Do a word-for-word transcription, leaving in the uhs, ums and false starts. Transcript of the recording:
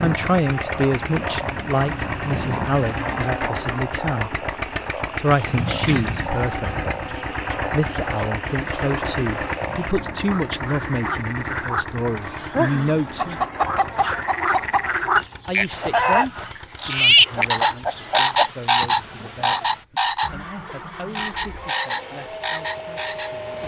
I'm trying to be as much like Missus Allen as I possibly can, for I think she's perfect. Mister Allen thinks so too. He puts too much love-making into her stories, and you know too. Are you sick then? Demanded Marilla anxiously, throwing over to the bed. And I had only fifty cents left out of her chicken.